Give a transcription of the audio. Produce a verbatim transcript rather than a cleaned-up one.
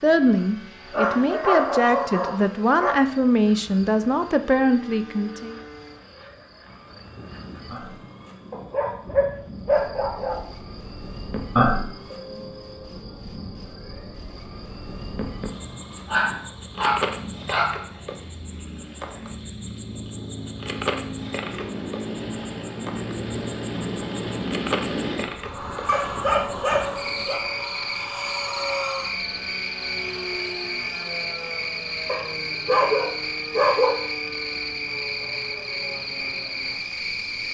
Thirdly, it may be objected that one affirmation does not apparently contain